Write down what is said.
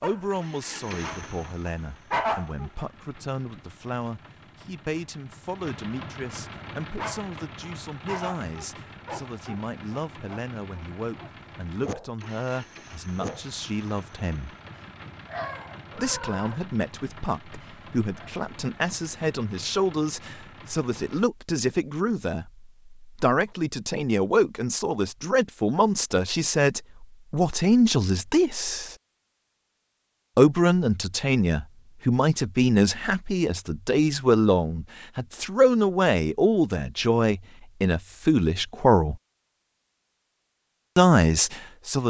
Oberon was sorry for poor Helena, and when Puck returned with the flower, he bade him follow Demetrius and put some of the juice on his eyes, so that he might love Helena when he woke and looked on her as much as she loved him. This clown had met with Puck, who had clapped an ass's head on his shoulders, so that it looked as if it grew there. Directly Titania woke and saw this dreadful monster, she said, "What angel is this?" Oberon and Titania, who might have been as happy as the days were long, had thrown away all their joy in a foolish quarrel. Eyes, so